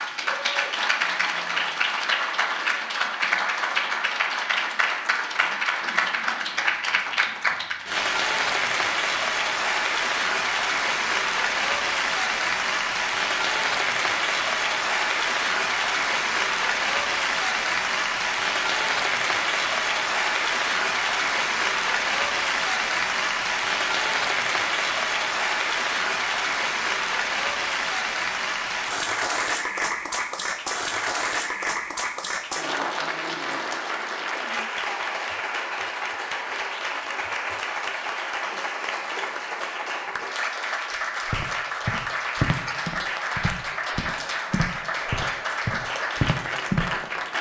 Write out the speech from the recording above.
(no speech)